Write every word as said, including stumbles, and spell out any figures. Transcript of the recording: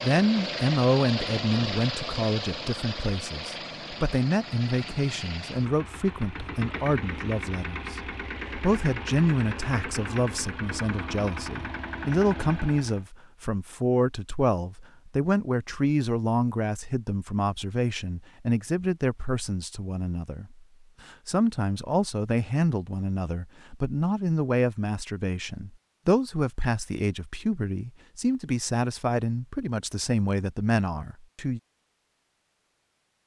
Then M O and Edmund went to college at different places, but they met in vacations and wrote frequent and ardent love letters. Both had genuine attacks of lovesickness and of jealousy. In little companies of from four to twelve, they went where trees or long grass hid them from observation and exhibited their persons to one another. Sometimes also they handled one another, but not in the way of masturbation. Those who have passed the age of puberty seem to be satisfied in pretty much the same way that the men are. To